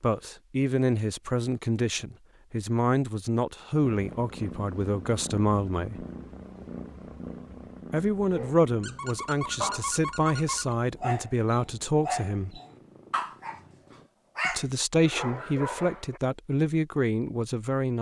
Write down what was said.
But, even in his present condition, his mind was not wholly occupied with Augusta Mildmay. Everyone at Rudham was anxious to sit by his side and to be allowed to talk to him. To the station, he reflected that Olivia Green was a very nice